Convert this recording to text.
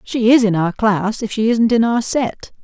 She is in our class if she isn't in our set.